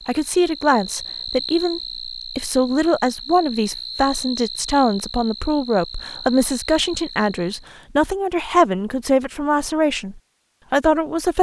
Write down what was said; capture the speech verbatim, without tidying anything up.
I could see at a glance that even if so little as one of these fastened its talons upon the cruel rope of Missus Gushington Andrews, nothing under heaven could save it from laceration. I thought it was a